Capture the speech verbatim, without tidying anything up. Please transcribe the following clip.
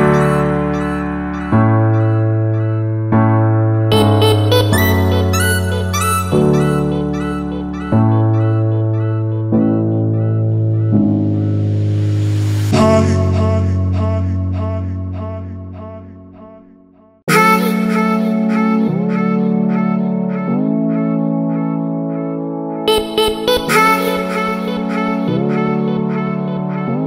(no speech)